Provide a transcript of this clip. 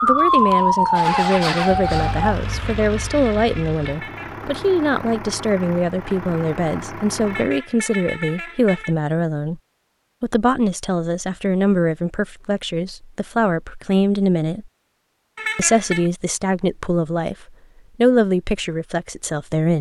The worthy man was inclined to ring and deliver them at the house, for there was still a light in the window, but he did not like disturbing the other people in their beds, and so very considerately he left the matter alone. What the botanist tells us after a number of imperfect lectures, the flower proclaimed in a minute. Necessity is the stagnant pool of life. No lovely picture reflects itself therein.